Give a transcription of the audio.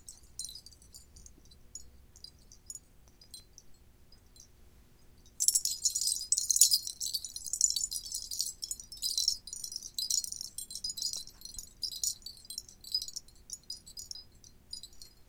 (no speech)